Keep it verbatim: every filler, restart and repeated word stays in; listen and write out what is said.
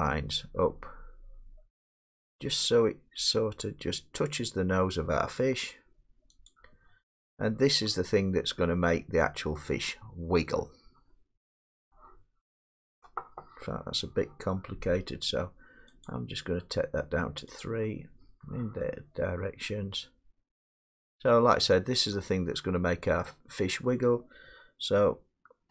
lines up, just so it sort of just touches the nose of our fish. And this is the thing that's going to make the actual fish wiggle. In fact, that's a bit complicated, so I'm just going to take that down to three in the directions. So like I said, this is the thing that's going to make our fish wiggle. So